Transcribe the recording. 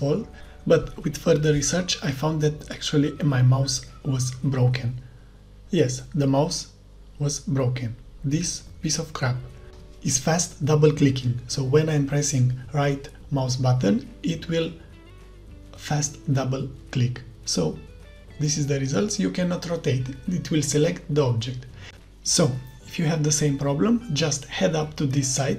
all. But with further research, I found that actually my mouse was broken. Yes, the mouse was broken. This piece of crap is fast double clicking. So when I'm pressing right mouse button, it will fast double click. So this is the results. You cannot rotate. It will select the object. So if you have the same problem, just head up to this site